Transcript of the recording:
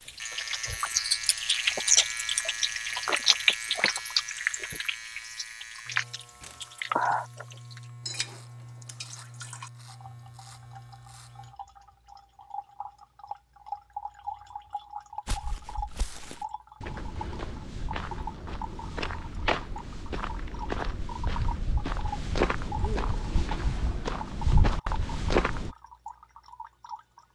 (no speech)